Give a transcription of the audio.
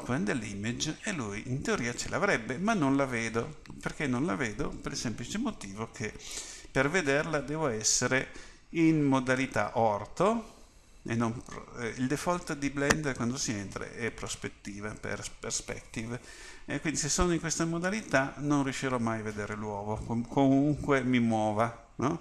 open dell'image e lui in teoria ce l'avrebbe, ma non la vedo. Perché non la vedo? Per il semplice motivo che per vederla devo essere in modalità orto e non il default di Blender quando si entra è prospettiva, perspective, e quindi se sono in questa modalità non riuscirò mai a vedere l'uovo, comunque mi muova, no?